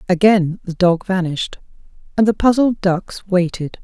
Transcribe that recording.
Again the dog vanished, and the puzzled ducks waited.